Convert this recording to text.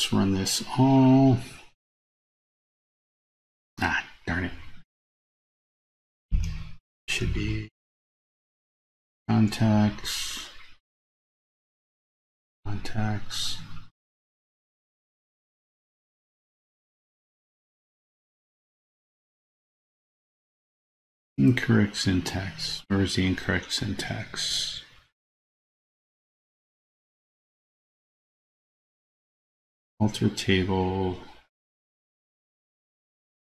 Let's run this all. Ah, darn it. Should be contacts. Incorrect syntax. Where is the incorrect syntax? Alter table.